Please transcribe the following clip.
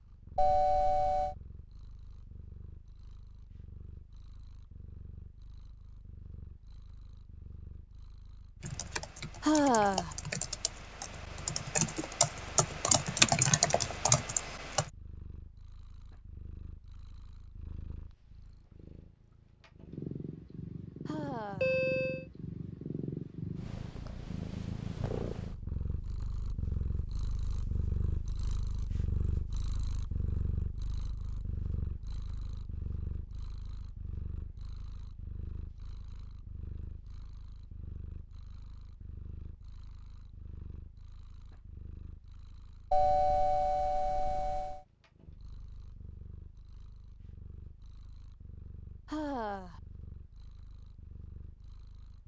(no speech)